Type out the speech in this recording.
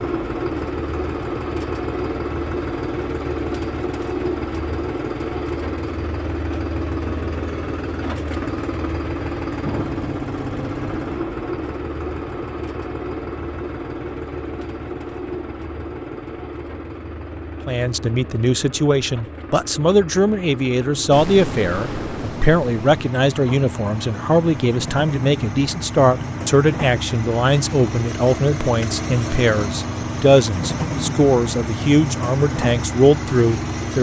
Plans to meet the new situation, but some other German aviators saw the affair, apparently recognized our uniforms, and hardly gave us time to make a decent start. Concerted action, the lines opened at alternate points in pairs. Dozens, scores of the huge armored tanks rolled through.